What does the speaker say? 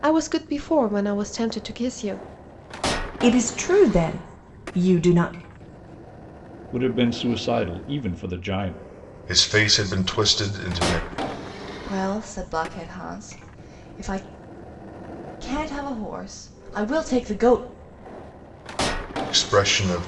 I was good before when I was tempted to kiss you. It is true, then. You do not... Would have been suicidal, even for the giant. His face had been twisted into it. Well, said Blockhead Hans, if I can't have a horse, I will take the goat. Expression of